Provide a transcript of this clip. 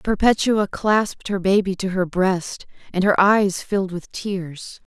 Perpetua clasped her baby to her breast, and her eyes filled with tears.